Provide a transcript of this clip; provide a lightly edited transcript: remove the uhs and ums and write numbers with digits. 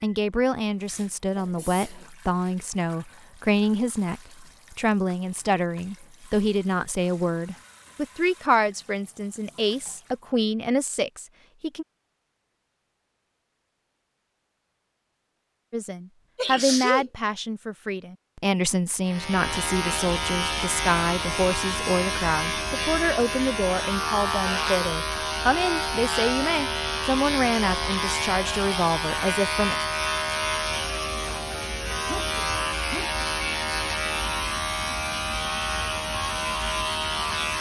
and Gabriel Anderson stood on the wet, thawing snow, craning his neck, trembling and stuttering, though he did not say a word. With 3 cards, for instance, an ace, a queen, and a 6, he can have a mad passion for freedom. Anderson seemed not to see the soldiers, the sky, the horses, or the crowd. The porter opened the door and called down the corridor. "Come in, they say you may." Someone ran up and discharged a revolver, as if from